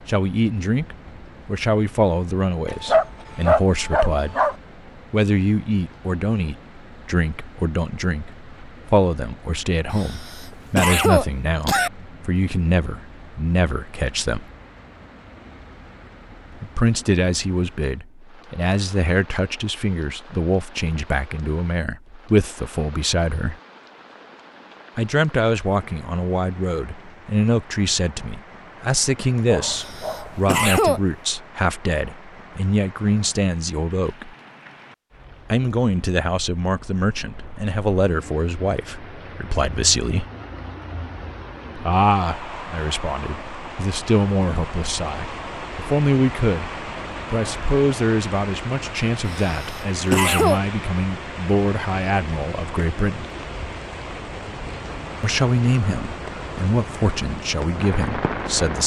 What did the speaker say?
Shall we eat and drink, or shall we follow the runaways? And the horse replied, Whether you eat or don't eat, drink or don't drink, follow them or stay at home, matters nothing now, for you can never, never catch them. The prince did as he was bid, and as the hare touched his fingers, the wolf changed back into a mare, with the foal beside her. I dreamt I was walking on a wide road, and an oak tree said to me, Ask the king this, rotten at the roots, half dead, and yet green stands the old oak. I am going to the house of Mark the merchant, and have a letter for his wife, replied Vasily. Ah, I responded, with a still more hopeless sigh. If only we could. But I suppose there is about as much chance of that as there is of my becoming Lord High Admiral of Great Britain. What shall we name him, and what fortune shall we give him? Said the